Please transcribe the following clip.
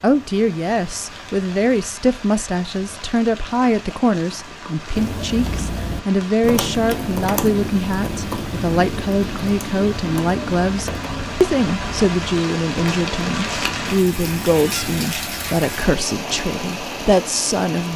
Oh dear, yes, with very stiff mustaches turned up high at the corners, and pink cheeks, and a very sharp, lovely-looking hat, with a light-colored grey coat and light gloves. "Everything," said the Jew in an injured tone. "Reuben Goldstein, that accursed traitor, that son of